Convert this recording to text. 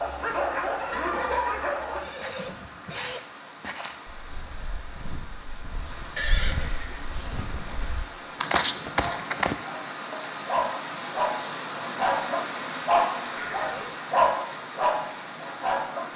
(no speech)